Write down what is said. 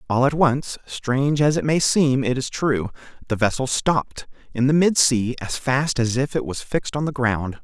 All at once, strange as it may seem, it is true, the vessel stopped in the mid-sea as fast as if it was fixed on the ground.